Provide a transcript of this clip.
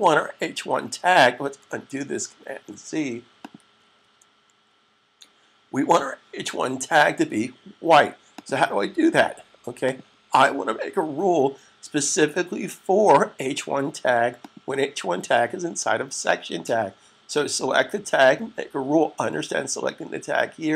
H1 or H1 tag. Let's undo this Command Z. We want our H1 tag to be white. So how do I do that? Okay, I want to make a rule specifically for H1 tag when H1 tag is inside of section tag. So select the tag, make a rule, understand selecting the tag here.